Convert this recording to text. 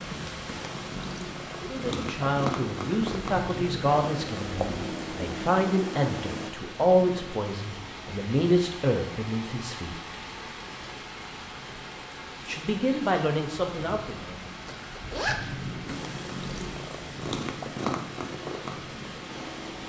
A little child who will use the faculties God has given him may find an antidote to all its poison in the meanest herb beneath his feet. You should begin by learning something out the world.